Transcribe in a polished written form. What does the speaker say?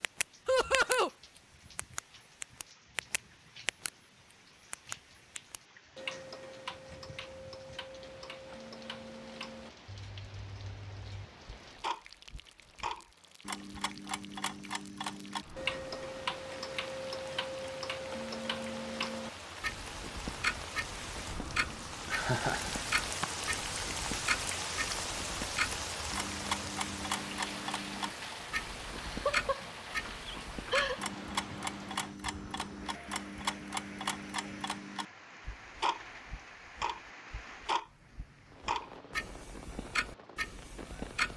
(no speech)